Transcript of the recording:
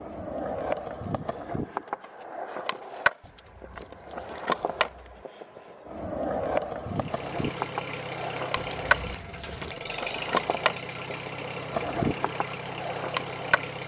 (no speech)